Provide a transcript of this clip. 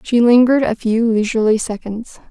She lingered a few leisurely seconds.